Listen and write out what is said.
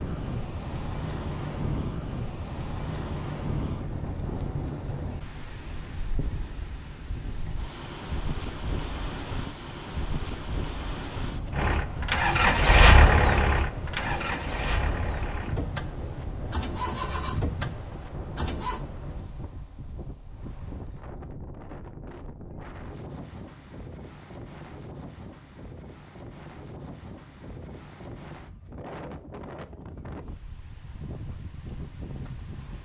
(no speech)